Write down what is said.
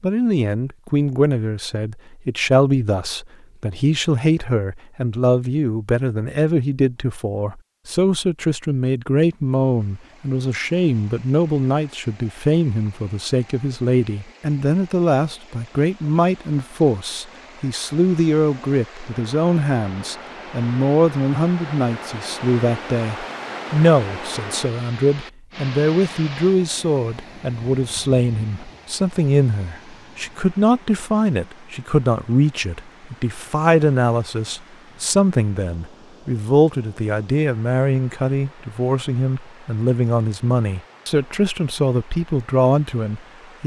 But in the end Queen Guinevere said, "It shall be thus, but he shall hate her and love you better than ever he did tofore." So Sir Tristram made great moan, and was ashamed that noble knights should defame him for the sake of his lady. And then at the last, by great might and force, he slew the Earl Grip with his own hands, and more than 100 knights he slew that day. "No," said Sir Andred, and therewith he drew his sword, and would have slain him. Something in her, she could not define it, she could not reach it, it defied analysis. Something, then, revolted at the idea of marrying Cutty, divorcing him, and living on his money. Sir Tristram saw the people draw unto him.